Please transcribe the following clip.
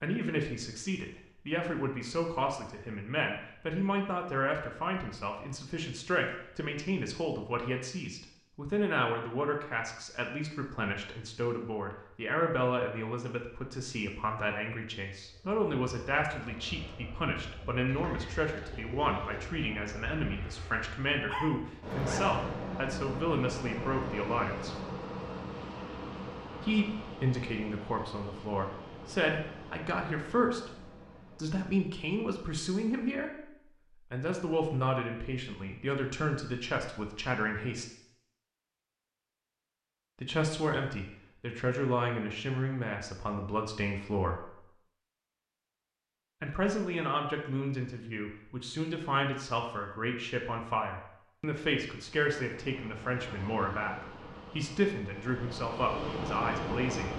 And even if he succeeded, the effort would be so costly to him and men that he might not thereafter find himself in sufficient strength to maintain his hold of what he had seized. Within an hour, the water casks at least replenished and stowed aboard, the Arabella and the Elizabeth put to sea upon that angry chase. Not only was a dastardly cheat to be punished, but an enormous treasure to be won by treating as an enemy this French commander who, himself, had so villainously broke the alliance. He, indicating the corpse on the floor, said, "I got here first. Does that mean Cain was pursuing him here?" And as the wolf nodded impatiently, the other turned to the chest with chattering haste. The chests were empty, their treasure lying in a shimmering mass upon the blood-stained floor. And presently an object loomed into view, which soon defined itself for a great ship on fire. The face could scarcely have taken the Frenchman more aback. He stiffened and drew himself up, his eyes blazing.